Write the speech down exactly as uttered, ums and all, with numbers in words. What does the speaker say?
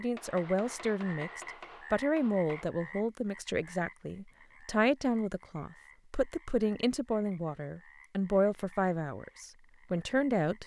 ingredients are well stirred and mixed, butter a mold that will hold the mixture exactly, tie it down with a cloth, put the pudding into boiling water, and boil for five hours. When turned out,